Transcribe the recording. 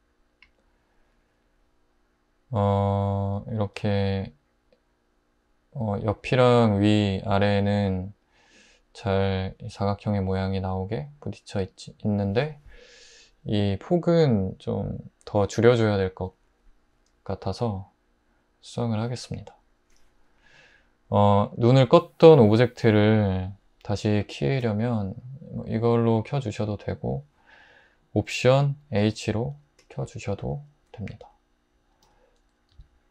이렇게 옆이랑 위 아래에는 잘 사각형의 모양이 나오게 부딪혀 있는데 이 폭은 좀 더 줄여줘야 될 것 같아서 수정을 하겠습니다. 눈을 껐던 오브젝트를 다시 키우려면 이걸로 켜주셔도 되고 옵션 H로 켜주셔도 됩니다.